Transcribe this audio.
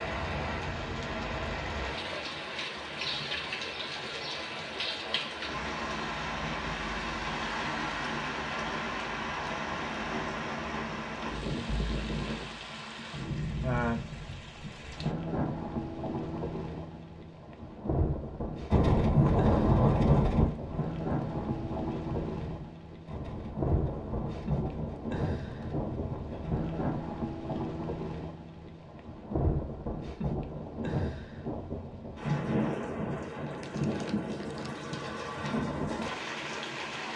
(no speech)